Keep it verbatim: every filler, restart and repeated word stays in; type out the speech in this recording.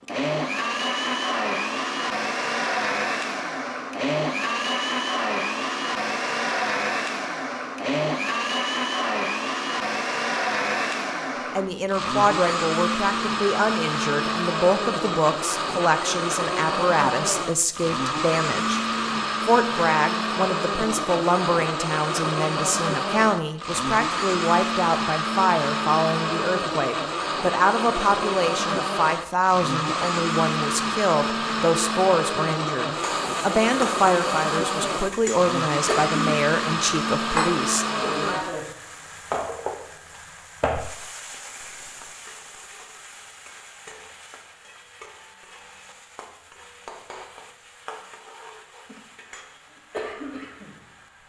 And the inner quadrangle were practically uninjured, and the bulk of the books, collections, and apparatus escaped damage. Fort Bragg, one of the principal lumbering towns in Mendocino County, was practically wiped out by fire following the earthquake, but out of a population of five thousand, only one was killed, though scores were injured. A band of firefighters was quickly organized by the mayor and chief of police.